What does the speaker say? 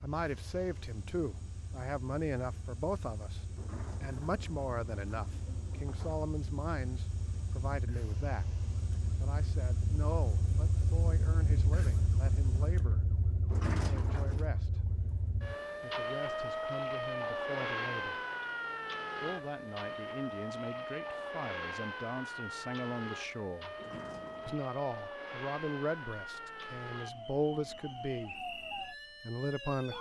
I might have saved him too. I have money enough for both of us, and much more than enough. King Solomon's mines provided me with that. But I said, no, let the boy earn his living. Let him labor and enjoy rest. But the rest has come to him before the labor. All that night the Indians made great fires and danced and sang along the shore. It's not all. Robin Redbreast came as bold as could be and lit upon the